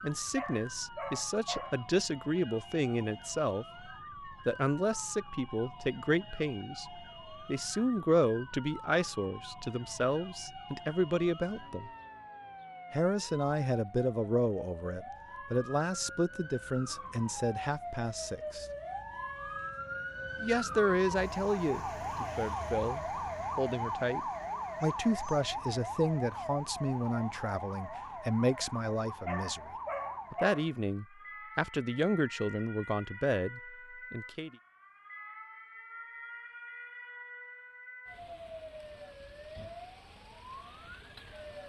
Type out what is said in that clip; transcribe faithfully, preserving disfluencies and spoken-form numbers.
And sickness is such a disagreeable thing in itself that unless sick people take great pains, they soon grow to be eyesores to themselves and everybody about them. Harris and I had a bit of a row over it, but at last split the difference and said half past six. "Yes, there is, I tell you," declared Phil, holding her tight. "My toothbrush is a thing that haunts me when I'm traveling and makes my life a misery." But that evening, after the younger children were gone to bed, and Katie...